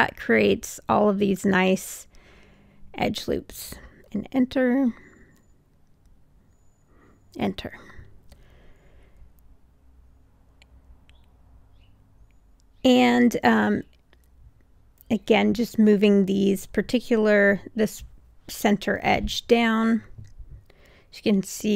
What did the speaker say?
That creates all of these nice edge loops. And enter, enter. And again, just moving these this center edge down. As you can see,